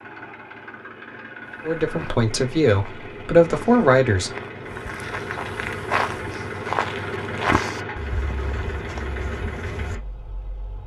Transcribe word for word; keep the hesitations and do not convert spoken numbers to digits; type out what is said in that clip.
Four different points of view, but of the four riders,